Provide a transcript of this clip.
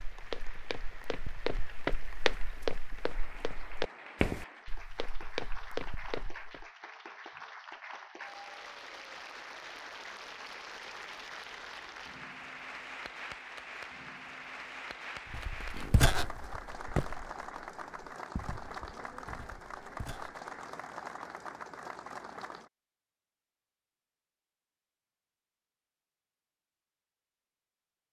(no speech)